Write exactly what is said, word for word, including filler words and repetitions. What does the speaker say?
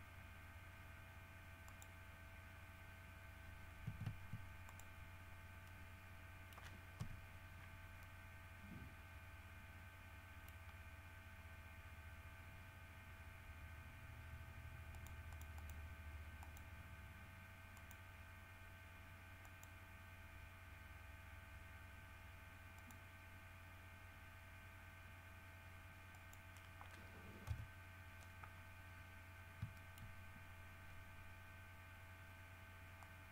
(no speech)